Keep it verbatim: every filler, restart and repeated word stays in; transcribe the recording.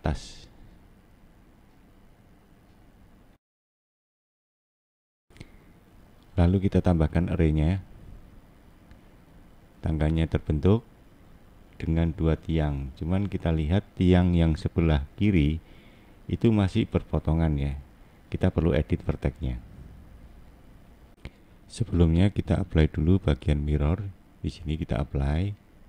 tas. Lalu kita tambahkan array-nya. Tangganya terbentuk dengan dua tiang, cuman kita lihat tiang yang sebelah kiri itu masih berpotongan ya. Kita perlu edit vertex-nya. Sebelumnya kita apply dulu bagian mirror. Di sini kita apply,